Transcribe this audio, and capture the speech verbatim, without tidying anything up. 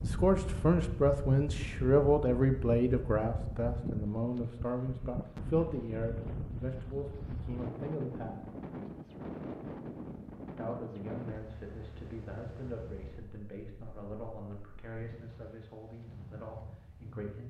Scorched furnace breath winds shriveled every blade of grass. Dust and the moan of starving stock filled the air. Vegetables became a thing of the past. Doubt of the young man's fitness to be the husband of race had been based not a little on the precariousness of his holdings, little in great